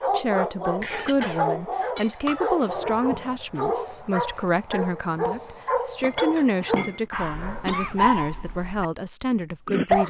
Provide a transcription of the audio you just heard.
charitable, good woman, and capable of strong attachments, most correct in her conduct, strict in her notions of decorum, and with manners that were held a standard of good breeding.